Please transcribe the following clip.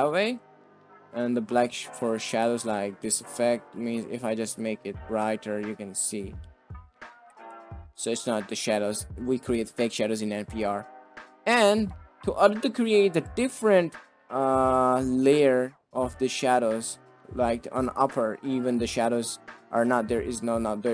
that way, and the black for shadows, like this effect means if I just make it brighter, you can see. So it's not the shadows. We create fake shadows in NPR. And to create a different layer of the shadows, like on upper, even the shadows are not there, is no, not there.